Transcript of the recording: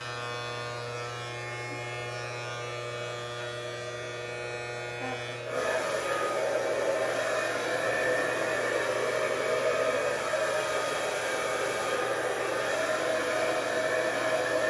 (no speech)